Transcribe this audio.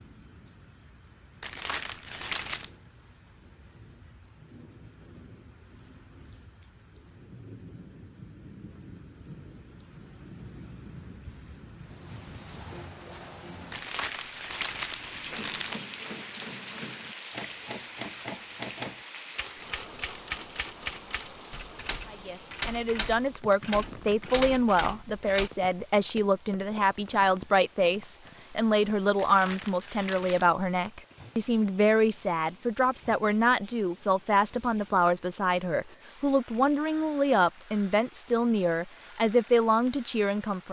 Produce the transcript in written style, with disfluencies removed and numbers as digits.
And it has done its work most faithfully and well, the fairy said as she looked into the happy child's bright face and laid her little arms most tenderly about her neck. She seemed very sad, for drops that were not dew fell fast upon the flowers beside her, who looked wonderingly up and bent still nearer, as if they longed to cheer and comfort.